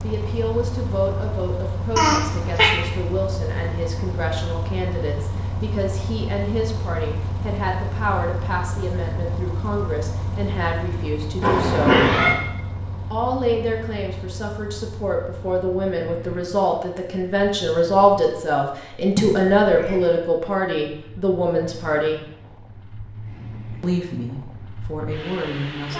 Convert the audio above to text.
The appeal was to vote a vote of protest against Mr. Wilson and his congressional candidates because he and his party had had the power to pass the amendment through Congress and had refused to do so. All laid their claims for suffrage support before the women, with the result that the convention resolved itself into another political party, the Woman's Party. Leave me, for a warrior must